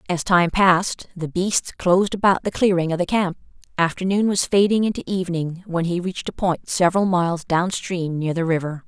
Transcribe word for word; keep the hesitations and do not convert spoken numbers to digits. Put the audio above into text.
As time passed, the beasts closed about the clearing of the camp. Afternoon was fading into evening when he reached a point several miles downstream near the river.